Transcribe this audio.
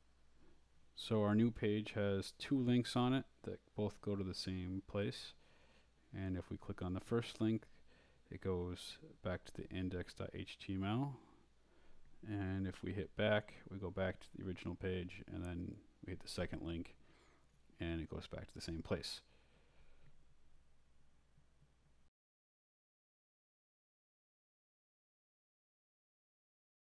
So our new page has 2 links on it that both go to the same place. And if we click on the first link, it goes back to the index.html. And if we hit back, we go back to the original page, and then we hit the second link, and it goes back to the same place.